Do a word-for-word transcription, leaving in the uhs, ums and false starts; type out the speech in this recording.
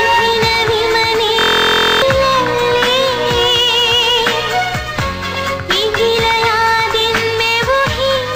(no speech)